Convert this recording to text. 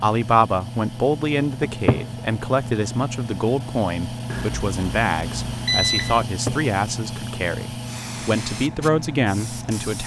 Ali Baba went boldly into the cave and collected as much of the gold coin, which was in bags, as he thought his 3 asses could carry, went to beat the roads again and to attack